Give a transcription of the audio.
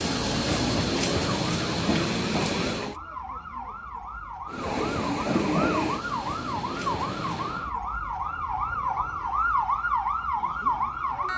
(no speech)